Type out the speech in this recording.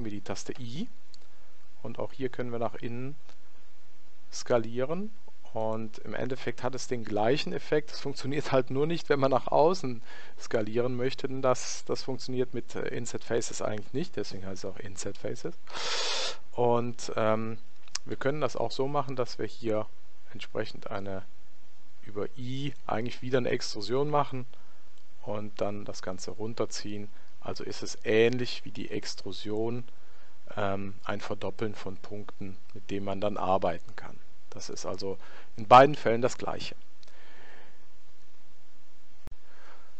wir die Taste I und auch hier können wir nach innen skalieren und im Endeffekt hat es den gleichen Effekt. Es funktioniert halt nur nicht, wenn man nach außen skalieren möchte, denn das funktioniert mit Inset Faces eigentlich nicht, deswegen heißt es auch Inset Faces. Und wir können das auch so machen, dass wir hier entsprechend über I eigentlich wieder eine Extrusion machen und dann das Ganze runterziehen. Also ist es ähnlich wie die Extrusion, ein Verdoppeln von Punkten, mit dem man dann arbeiten kann. Das ist also in beiden Fällen das Gleiche.